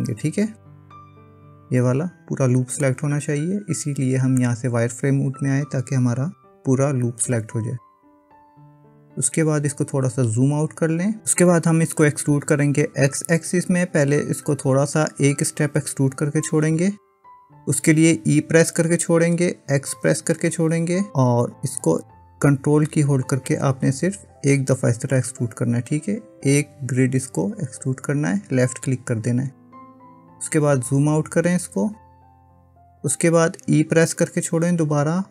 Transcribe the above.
ठीक है, ये वाला पूरा लूप सेलेक्ट होना चाहिए, इसीलिए हम यहाँ से वायर फ्रेम मोड में आए ताकि हमारा पूरा लूप सेलेक्ट हो जाए। उसके बाद इसको थोड़ा सा जूम आउट कर लें। उसके बाद हम इसको एक्सट्रूड करेंगे एक्स एक्सिस में। पहले इसको थोड़ा सा एक स्टेप एक्सट्रूड करके छोड़ेंगे, उसके लिए ई प्रेस करके छोड़ेंगे, एक्स प्रेस करके छोड़ेंगे और इसको कंट्रोल की होल्ड करके आपने सिर्फ एक दफ़ा इस तरह एक्सट्रूड करना है। ठीक है, एक ग्रिड इसको एक्सट्रूड करना है, लेफ़्ट क्लिक कर देना है। उसके बाद जूम आउट करें इसको, उसके बाद ई प्रेस करके छोड़ें दोबारा